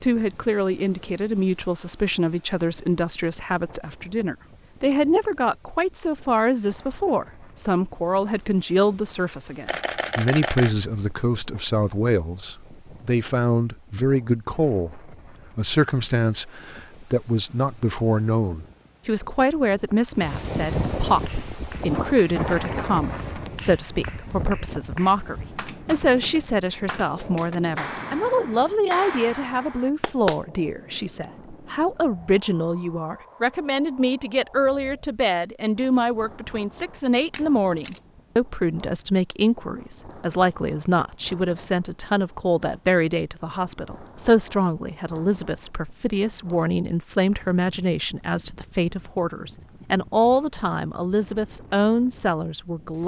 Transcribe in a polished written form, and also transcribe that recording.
two had clearly indicated a mutual suspicion of each other's industrious habits after dinner. They had never got quite so far as this before. Some quarrel had congealed the surface again. In many places of the coast of South Wales, they found very good coal, a circumstance that was not before known. He was quite aware that Miss Mapp said "pot" in crude inverted commas, so to speak, for purposes of mockery. And so she said it herself more than ever. "And what a lovely idea to have a blue floor, dear," she said. "How original you are. Recommended me to get earlier to bed and do my work between 6 and 8 in the morning." So prudent as to make inquiries. As likely as not, she would have sent a ton of coal that very day to the hospital. So strongly had Elizabeth's perfidious warning inflamed her imagination as to the fate of hoarders. And all the time Elizabeth's own cellars were glowing